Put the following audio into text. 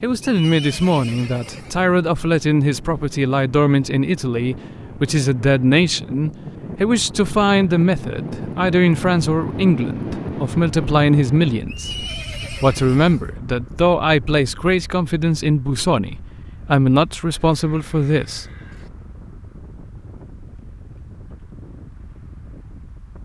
He was telling me this morning that, tired of letting his property lie dormant in Italy, which is a dead nation, he wished to find a method, either in France or England, of multiplying his millions. But remember that though I place great confidence in Busoni, I'm not responsible for this.